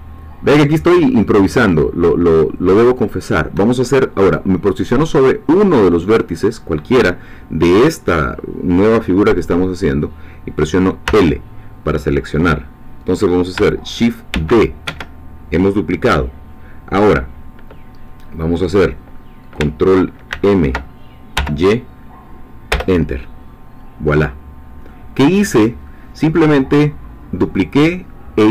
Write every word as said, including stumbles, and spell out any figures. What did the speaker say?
Vean que aquí estoy improvisando, lo, lo, lo debo confesar. Vamos a hacer ahora, me posiciono sobre uno de los vértices, cualquiera, de esta nueva figura que estamos haciendo, y presiono L para seleccionar. Entonces vamos a hacer Shift D, hemos duplicado. Ahora, vamos a hacer Control M, Y, Enter. Voilà. ¿Qué hice? Simplemente dupliqué